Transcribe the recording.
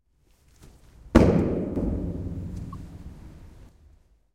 (no speech)